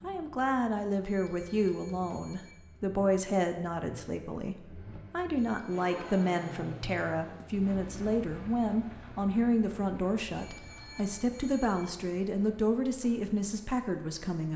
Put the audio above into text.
I am glad I live here with you alone." The boy's head nodded sleepily. "I do not like the men from Terra." A few minutes later, when, on hearing the front door shut, I stepped to the balustrade and looked over to see if Mrs. Packard was coming